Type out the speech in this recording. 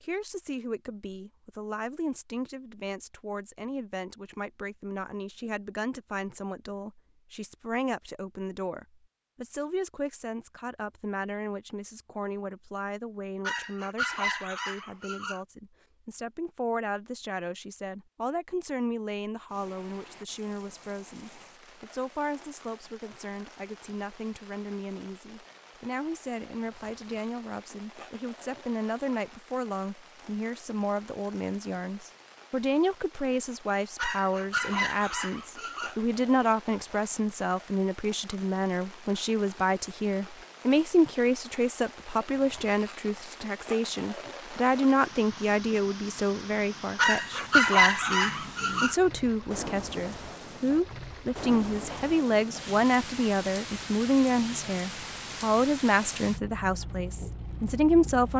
Curious to see who it could be, with a lively instinctive advance towards any event which might break the monotony she had begun to find somewhat dull, she sprang up to open the door. But Sylvia's quick sense caught up the manner in which Mrs. Corney would apply the way in which her mother's housewifery had been exalted, and stepping forward out of the shadows, she said, "All that concerned me lay in the hollow in which the schooner was frozen, but so far as the slopes were concerned, I could see nothing to render me uneasy." But now he said, in reply to Daniel Robson, that he would step in another night before long, and hear some more of the old man's yarns. For Daniel could praise his wife's powers in her absence, though he did not often express himself in an appreciative manner when she was by to hear. It may seem curious to trace up the popular strand of truth to taxation, but I do not think the idea would be so very far-fetched. His lassie, and so too was Kester, who, lifting his heavy legs one after the other and smoothing down his hair, followed his master into the house-place, and sitting himself on